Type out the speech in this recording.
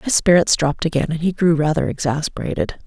His spirits dropped again, and he grew rather exasperated.